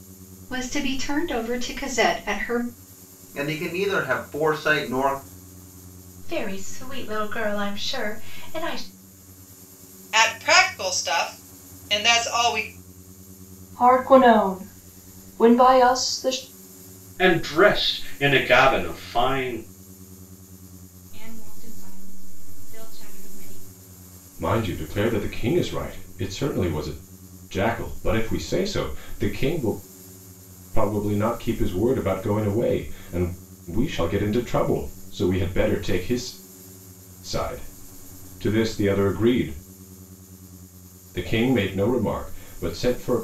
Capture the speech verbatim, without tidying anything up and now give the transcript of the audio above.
was to be turned over to Cosette at her... And he can neither have foresight nor... Very sweet little girl, I'm sure, and I... At practical stuff, and that's all we... Hardquanonne, when by us the... Sh and dressed in a gaban of fine... Anne walked in silence. Bill chatted with many... Mind you, declare that the king is right. It certainly was a jackal, but if we say so, the king will probably not keep his word about going away, and we shall get into trouble, so we had better take his side. To this the other agreed. The king made no remark, but sent for